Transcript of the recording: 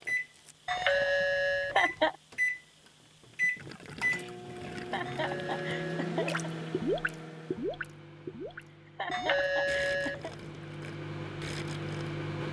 (no speech)